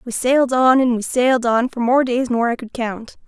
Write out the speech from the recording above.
We sailed on and we sailed on for more days nor I could count.